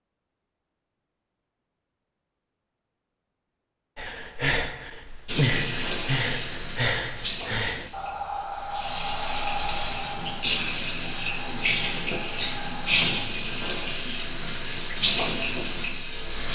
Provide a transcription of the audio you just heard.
(no speech)